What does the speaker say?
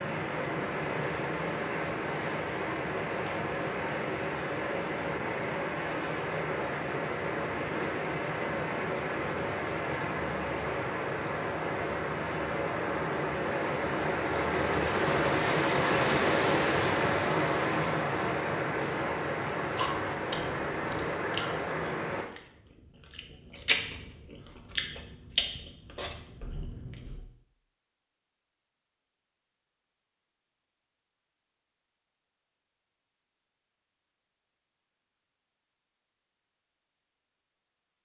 (no speech)